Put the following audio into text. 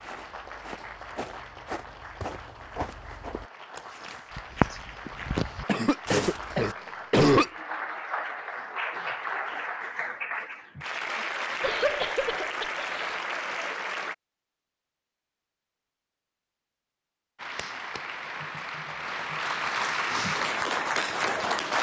(no speech)